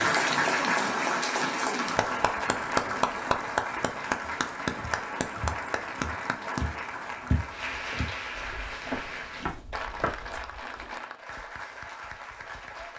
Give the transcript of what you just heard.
(no speech)